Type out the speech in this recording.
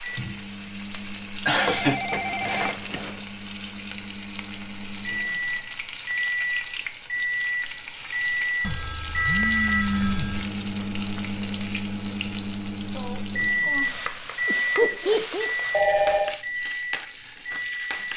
(no speech)